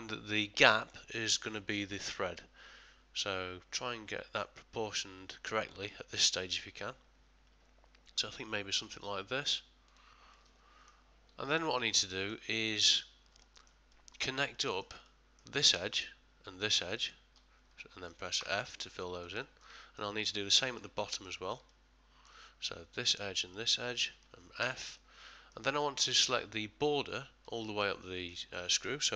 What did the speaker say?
the gap is going to be the thread. So try and get that proportioned correctly at this stage if you can. So I think maybe something like this. And then what I need to do is connect up this edge and this edge, and then press F to fill those in. And I'll need to do the same at the bottom as well. So this edge and F. And then I want to select the border all the way up the screw. So